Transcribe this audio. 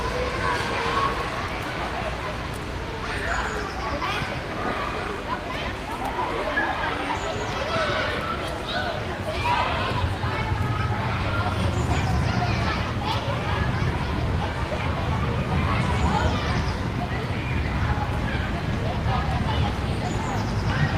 (no speech)